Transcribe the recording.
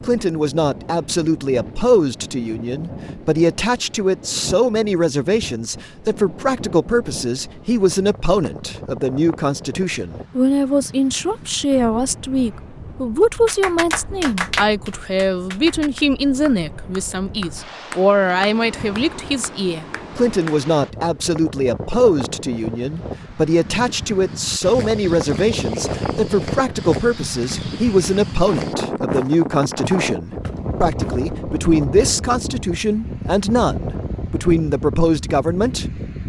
Clinton was not absolutely opposed to union, but he attached to it so many reservations that for practical purposes he was an opponent of the new Constitution. When I was in Shropshire last week, what was your man's name? I could have beaten him in the neck with some ease, or I might have licked his ear. Clinton was not absolutely opposed to union, but he attached to it so many reservations that for practical purposes he was an opponent of the new Constitution. Practically, between this Constitution and none, between the proposed government